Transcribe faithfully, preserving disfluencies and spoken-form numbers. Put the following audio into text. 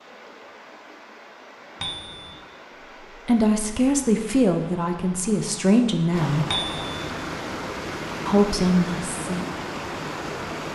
And I scarcely feel that I can see a stranger now. Hope's endless.